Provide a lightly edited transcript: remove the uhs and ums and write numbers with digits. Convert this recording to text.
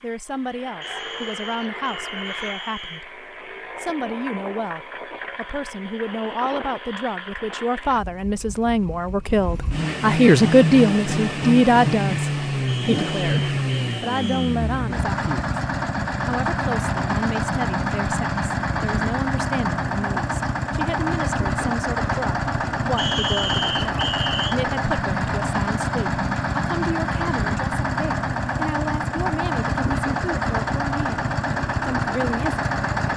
There is somebody else who was around the house when the affair happened. Somebody you know well. A person who would know all about the drug with which your father and Mrs. Langmore were killed. I hears a good deal, missy. 'Deed I does, he declared. But I don't let on as I hears. However closely one may study the fair sex, there is no understanding in the least. She had administered some sort of drug. What, the girl did not know. And it had put her into a sound sleep. I'll come to your cabin and dress up there, and I will ask your mammy to give me some food for a poor man. Something really isn't.